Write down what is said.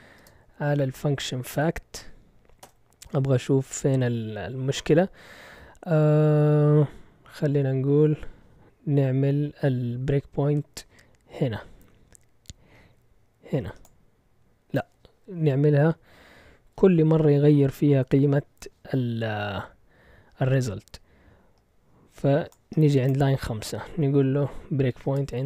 على الفانكشن فاكت، ابغى اشوف فين المشكلة. خلينا نقول نعمل البريك بوينت هنا، لا نعملها كل مرة يغير فيها قيمة الريزلت. فنيجي عند لاين 5 نقول له بريك بوينت عند